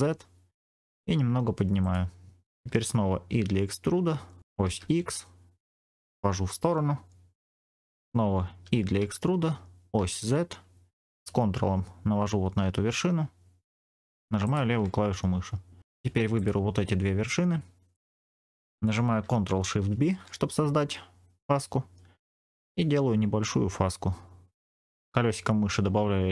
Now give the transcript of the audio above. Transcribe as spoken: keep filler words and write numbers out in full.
Z и немного поднимаю. Теперь снова И для экструда, ось X, ввожу в сторону, снова И для экструда, ось Z, с контролом навожу вот на эту вершину, нажимаю левую клавишу мыши. Теперь выберу вот эти две вершины, нажимаю контрол шифт би, чтобы создать фаску, и делаю небольшую фаску. Колесиком мыши добавляю